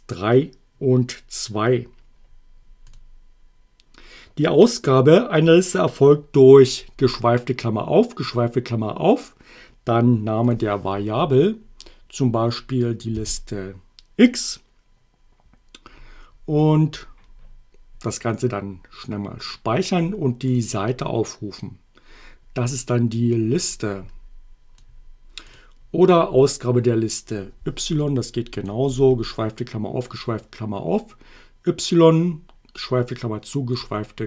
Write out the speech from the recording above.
3 und 2. Die Ausgabe einer Liste erfolgt durch geschweifte Klammer auf, dann Name der Variable, zum Beispiel die Liste x und das Ganze dann schnell mal speichern und die Seite aufrufen. Das ist dann die Liste. Oder Ausgabe der Liste y, das geht genauso, geschweifte Klammer auf, y, geschweifte Klammer zu, geschweifte